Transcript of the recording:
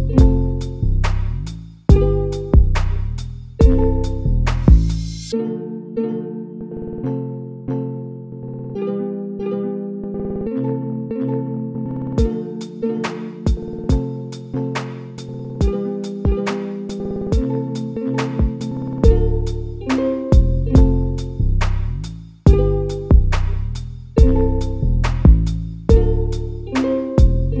(no speech)